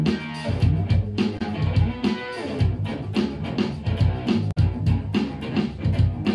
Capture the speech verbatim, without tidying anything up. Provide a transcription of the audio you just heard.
(no speech)